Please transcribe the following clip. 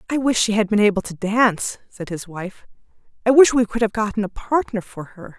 "I wish she had been able to dance," said his wife. "I wish we could have gotten a partner for her."